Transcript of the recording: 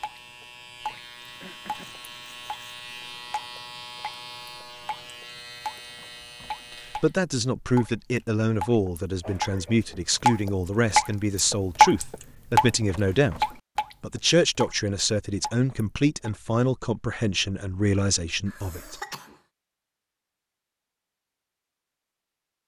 But that does not prove that it alone of all that has been transmuted, excluding all the rest, can be the sole truth, admitting of no doubt. But the church doctrine asserted its own complete and final comprehension and realization of it.